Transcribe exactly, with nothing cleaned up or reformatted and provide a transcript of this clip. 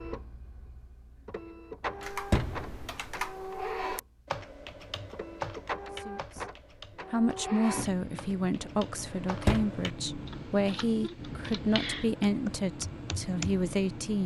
How much more so if he went to Oxford or Cambridge, where he could not be entered till he was eighteen.